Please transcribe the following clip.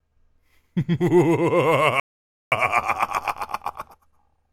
(no speech)